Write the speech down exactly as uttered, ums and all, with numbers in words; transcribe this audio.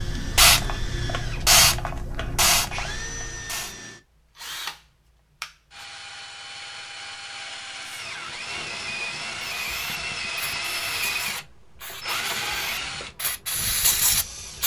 (no speech)